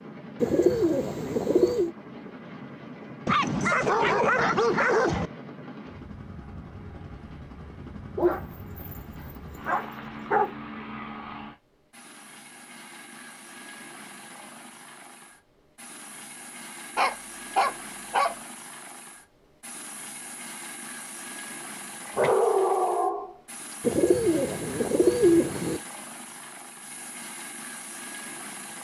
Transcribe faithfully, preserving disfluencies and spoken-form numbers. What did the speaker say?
(no speech)